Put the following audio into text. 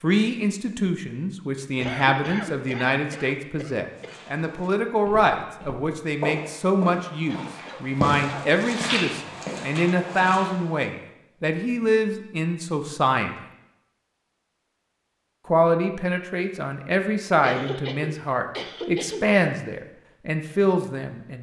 free institutions which the inhabitants of the United States possess, and the political rights of which they make so much use, remind every citizen, and in 1,000 ways, that he lives in society. Equality penetrates on every side into men's hearts, expands there, and fills them and